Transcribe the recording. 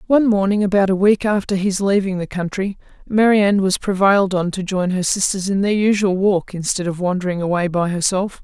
One morning, about a week after his leaving the country, Marianne was prevailed on to join her sisters in their usual walk instead of wandering away by herself.